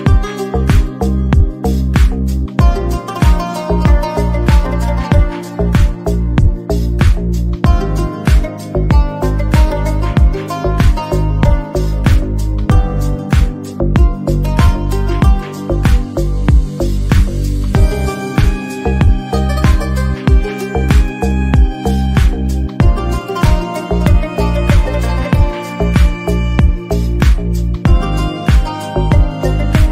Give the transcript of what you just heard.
(no speech)